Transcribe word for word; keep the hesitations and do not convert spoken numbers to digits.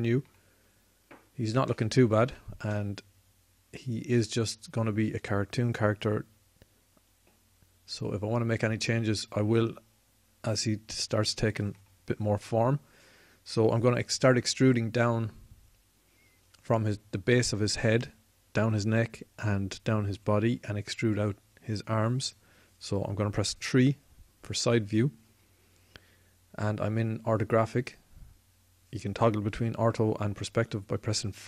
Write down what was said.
you. He's not looking too bad, and he is just going to be a cartoon character. So if I want to make any changes, I will as he starts taking a bit more form. So I'm going to start extruding down from his the base of his head, down his neck and down his body, and extrude out his arms. So I'm going to press three for side view, and I'm in orthographic. You can toggle between ortho and perspective by pressing